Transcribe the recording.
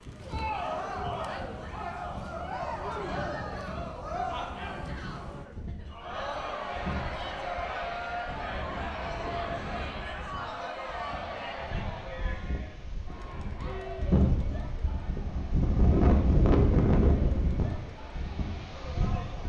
(no speech)